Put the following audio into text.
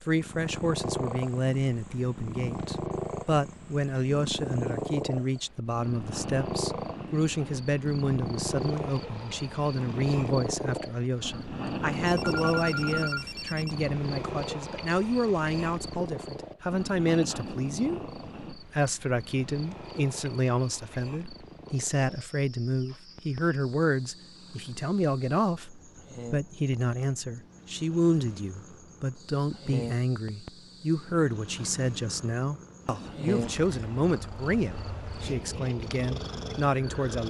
3 fresh horses were being led in at the open gate. But when Alyosha and Rakitin reached the bottom of the steps, Grushenka's bedroom window was suddenly open and she called in a ringing voice after Alyosha. I had the low idea of trying to get him in my clutches, but now you are lying, now it's all different. Haven't I managed to please you? Asked Rakitin, instantly almost offended. He sat afraid to move. He heard her words, if you tell me I'll get off. But he did not answer. She wounded you, but don't be angry. You heard what she said just now. Oh, you have chosen a moment to bring him, she exclaimed again, nodding towards Alyosha.